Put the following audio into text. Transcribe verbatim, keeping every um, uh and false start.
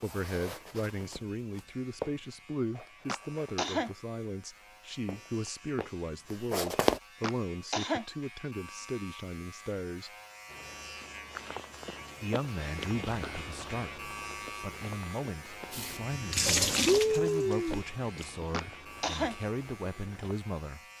Overhead, riding serenely through the spacious blue, is the mother of the silence, she who has spiritualized the world, alone save for two attendant steady shining stars. The young man drew back with a start, but in a moment he climbed the tree, cutting the rope which held the sword, and carried the weapon to his mother.